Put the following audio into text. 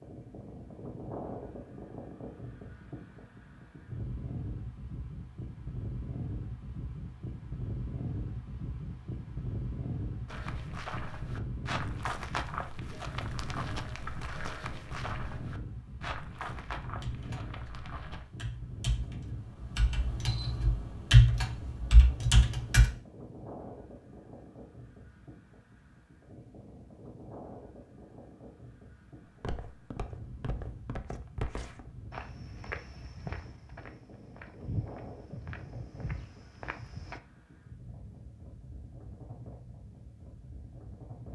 (no speech)